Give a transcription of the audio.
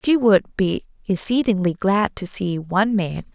She would be exceedingly glad to see one man